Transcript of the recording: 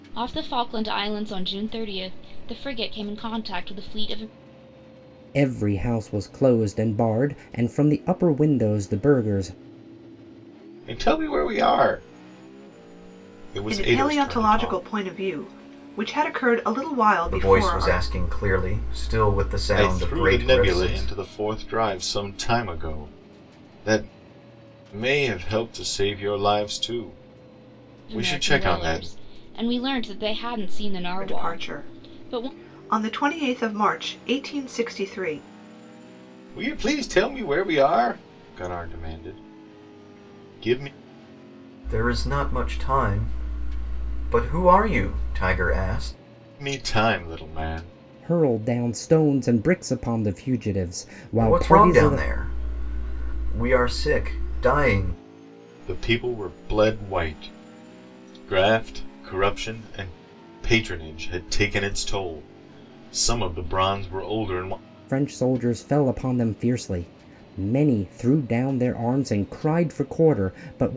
Off the Falkland Islands on June 30th, the frigate came in contact with a fleet of... Every house was closed and barred, and from the upper windows the burghers... Hey, tell me where we are! It was in a paleontological point of view, which had occurred a little while before... The voice was asking clearly, still with the sound of great nebula reticence. Into the fourth drive some time ago. That may have helped to save your lives too. We should check on that. And we learned that they hadn't seen the narwhal. Departure. But on the 28th of March, 1863. Will you please tell me where we are? Gunnar demanded. Give me... There is not much time. But who are you? Tiger asked. Give me time, little man. Hurled down stones and bricks upon the fugitives, while what's wrong down there? We are sick, dying. The people were bled white. Graft, corruption, and patronage had taken its toll. Some of the bronze were older and... French soldiers fell upon them fiercely. Many threw down their arms and cried for quarter, but